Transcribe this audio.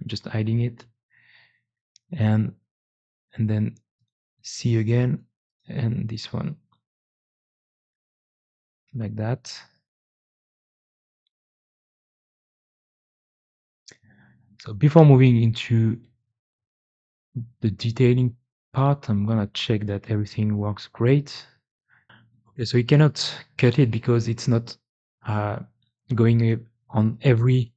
I'm just hiding it, and then C again, and this one like that. So before moving into the detailing part, I'm gonna check that everything works great. Okay, so you cannot cut it because it's not going on every